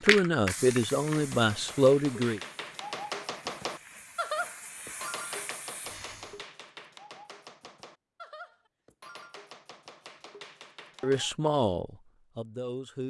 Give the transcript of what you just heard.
True enough, it is only by slow degrees. Very small of those who